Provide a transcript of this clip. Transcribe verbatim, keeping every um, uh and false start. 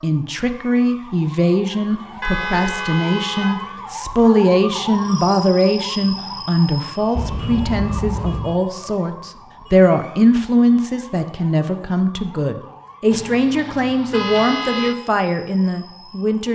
in trickery, evasion, procrastination, spoliation, botheration, under false pretenses of all sorts. There are influences that can never come to good. A stranger claims the warmth of your fire in the winter